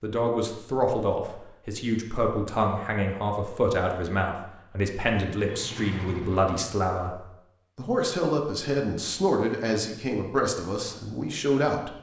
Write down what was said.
The dog was throttled off, his huge purple tongue hanging half a foot out of his mouth, and his pendant lips streaming with bloody slaver. The horse held up his head and snorted as he came abreast of us, and we showed out.